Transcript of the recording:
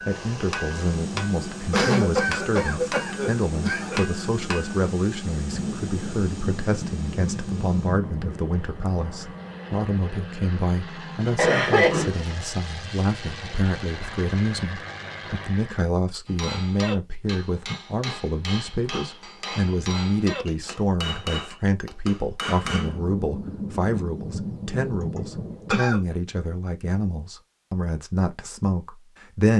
at intervals in an almost continuous disturbance, Endelman, for the socialist revolutionaries, could be heard protesting against the bombardment of the Winter Palace. An automobile came by, and I saw Blake sitting inside, laughing, apparently with great amusement. At the Mikhailovsky, a man appeared with an armful of newspapers, and was immediately stormed by frantic people, offering a ruble, 5 rubles, 10 rubles, tearing at each other like animals. Comrades not to smoke. Then